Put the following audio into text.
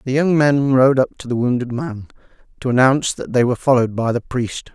The young men rode up to the wounded man to announce that they were followed by the priest.